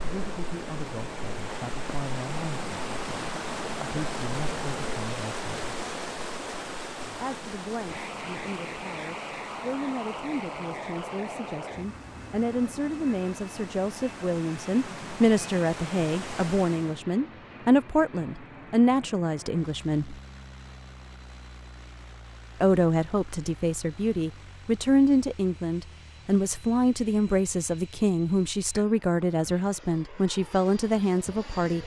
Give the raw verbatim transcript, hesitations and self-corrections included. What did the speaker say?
Difficulty of adult children satisfying their minds includes the necessary design of children. As for the blank in the English powers, William had attended to his Chancellor's suggestion and had inserted the names of Sir Joseph Williamson, minister at The Hague, a born Englishman, and of Portland, a naturalized Englishman. Odo had hoped to deface her beauty, returned into England, and was flying to the embraces of the king whom she still regarded as her husband when she fell into the hands of a party